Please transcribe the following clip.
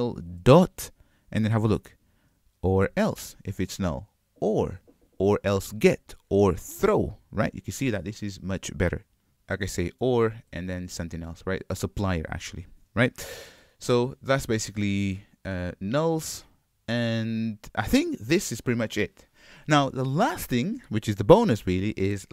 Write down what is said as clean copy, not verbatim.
dot and then have a look. Or else if it's null, or else get, or throw, right? You can see that this is much better. I can say or and then something else, right? A supplier actually, right? So that's basically nulls, and I think this is pretty much it. Now the last thing, which is the bonus really, is